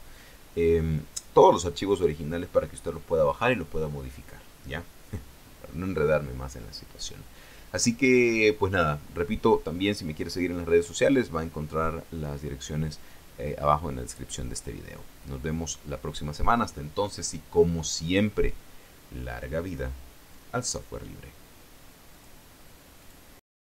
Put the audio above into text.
todos los archivos originales para que usted lo pueda bajar y lo pueda modificar, ¿ya? Para no enredarme más en la situación. Así que, pues nada, repito, también si me quiere seguir en las redes sociales, va a encontrar las direcciones abajo en la descripción de este video. Nos vemos la próxima semana. Hasta entonces, y como siempre, larga vida al software libre.